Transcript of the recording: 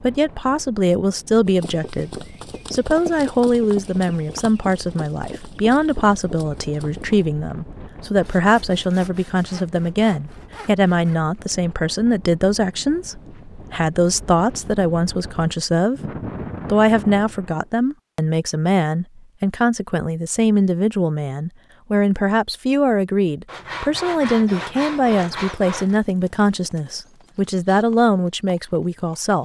but yet possibly it will still be objected. Suppose I wholly lose the memory of some parts of my life, beyond a possibility of retrieving them, so that perhaps I shall never be conscious of them again. Yet am I not the same person that did those actions? Had those thoughts that I once was conscious of? Though I have now forgot them, and makes a man, and consequently the same individual man, wherein perhaps few are agreed, personal identity can by us be placed in nothing but consciousness, which is that alone which makes what we call self.